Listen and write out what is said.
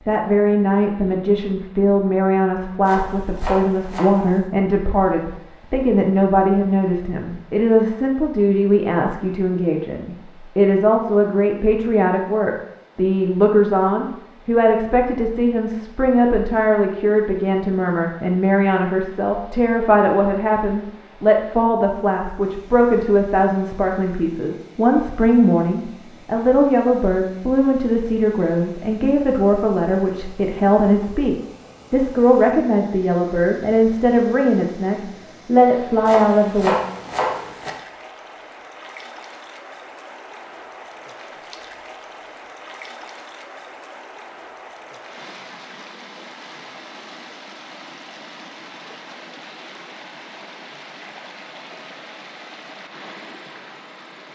That very night the magician filled Mariana's flask with the poisonous water and departed, thinking that nobody had noticed him. It is a simple duty we ask you to engage in. It is also a great patriotic work. The lookers-on, who had expected to see him spring up entirely cured, began to murmur, and Mariana herself, terrified at what had happened, let fall the flask, which broke into 1,000 sparkling pieces. One spring morning, a little yellow bird flew into the cedar grove and gave the dwarf a letter which it held in its beak. This girl recognized the yellow bird, and instead of wringing its neck, let it fly out of the way.